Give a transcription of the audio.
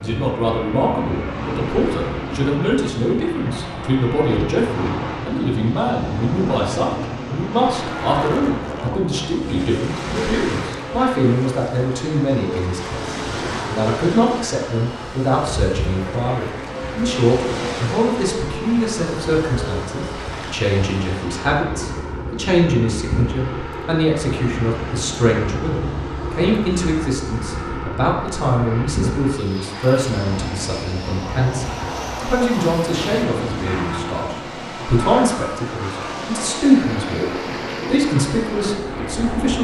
Is it not rather remarkable that the porter should have noticed no difference between the body of Geoffrey and the living man whom he knew by sight, and who must, after all, have been distinctly different in appearance? My feeling was that there were too many in this case, and that I could not accept them without searching and inquiry. In short, the whole of this peculiar set of circumstances, the change in Geoffrey's habits, the change in his signature, and the execution of the strange will, came into existence about the time when Mrs. Wilson was first known to be suffering from cancer. Supposing John to shave off his beard and moustache, put on spectacles, and to stoop in his walk, these conspicuous but superficial